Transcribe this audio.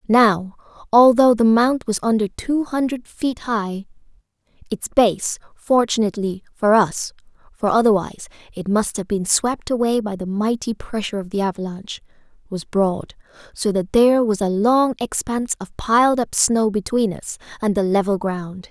Now, although the mount was under 200 feet high, its base, fortunately for us, for otherwise it must have been swept away by the mighty pressure of the avalanche, was broad, so that there was a long expanse of piled-up snow between us and the level ground.